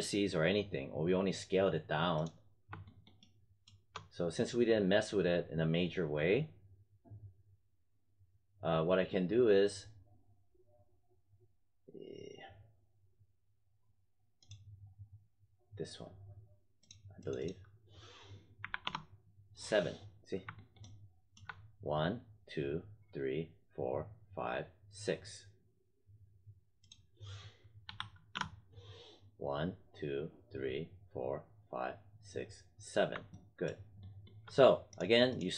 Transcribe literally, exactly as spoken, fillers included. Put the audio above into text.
or anything, or we only scaled it down. So since we didn't mess with it in a major way, uh, what I can do is this one, I believe. Seven. See? One, two, three, four, five, six. One, two, three, four, five, six, seven. Good. So again, you